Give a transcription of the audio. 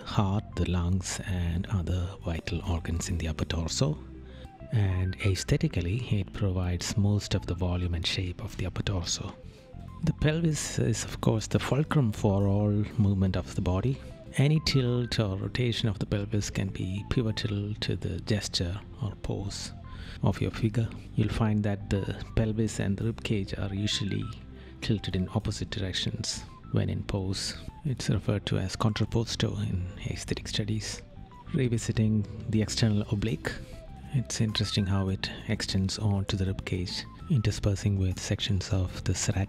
heart, the lungs and other vital organs in the upper torso. And aesthetically, it provides most of the volume and shape of the upper torso. The pelvis is of course the fulcrum for all movement of the body. Any tilt or rotation of the pelvis can be pivotal to the gesture or pose of your figure. You'll find that the pelvis and the ribcage are usually tilted in opposite directions when in pose. It's referred to as contrapposto in aesthetic studies. Revisiting the external oblique, it's interesting how it extends onto the ribcage, interspersing with sections of the serratus